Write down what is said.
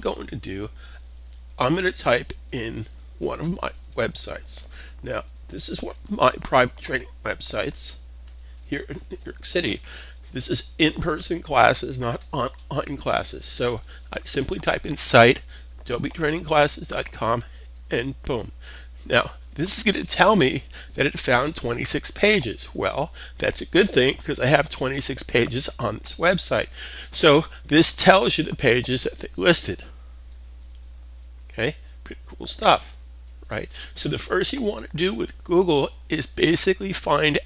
going to do, I'm going to type in one of my websites. Now, this is one of my private training websites here in New York City. This is in-person classes, not online classes. So I simply type in site, adobetrainingclasses.com, and boom. Now, this is going to tell me that it found 26 pages. Well, that's a good thing because I have 26 pages on this website. So this tells you the pages that they listed. Okay, pretty cool stuff, right? So the first thing you want to do with Google is basically find